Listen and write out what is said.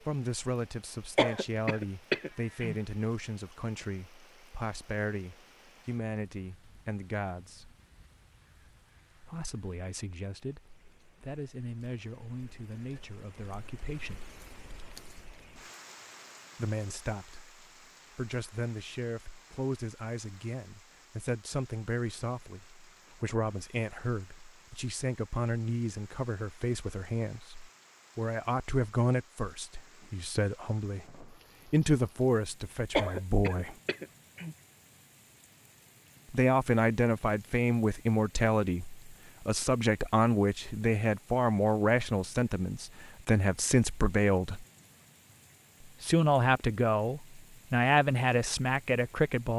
From this relative substantiality, they fade into notions of country, prosperity, humanity, and the gods. Possibly, I suggested. That is in a measure owing to the nature of their occupation. The man stopped, for just then the sheriff closed his eyes again and said something very softly, which Robin's aunt heard, and she sank upon her knees and covered her face with her hands. "Where I ought to have gone at first," he said humbly, "into the forest to fetch my boy." They often identified fame with immortality, a subject on which they had far more rational sentiments than have since prevailed. "Soon I'll have to go, and I haven't had a smack at a cricket ball